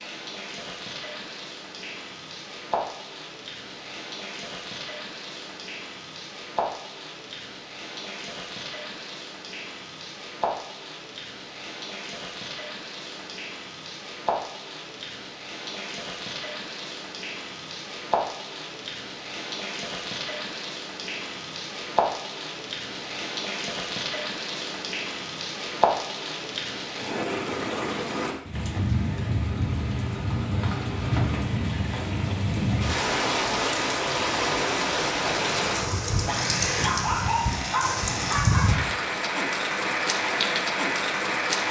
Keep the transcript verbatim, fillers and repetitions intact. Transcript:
(no speech)